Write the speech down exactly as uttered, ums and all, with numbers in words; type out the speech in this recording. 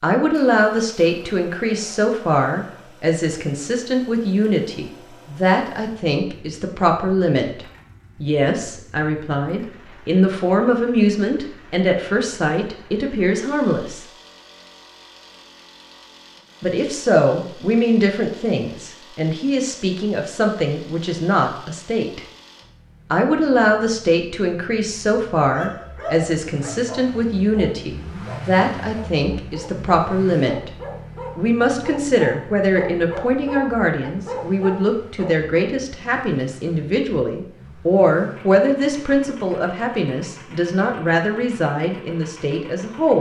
I would allow the state to increase so far as is consistent with unity. That, I think, is the proper limit. Yes, I replied, in the form of amusement, and at first sight it appears harmless. But if so, we mean different things, and he is speaking of something which is not a state. I would allow the state to increase so far as is consistent with unity. That, I think, is the proper limit. We must consider whether in appointing our guardians we would look to their greatest happiness individually, or whether this principle of happiness does not rather reside in the state as a whole.